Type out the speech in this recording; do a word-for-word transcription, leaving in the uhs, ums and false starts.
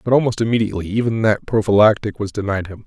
but almost immediately even that prophylactic was denied him.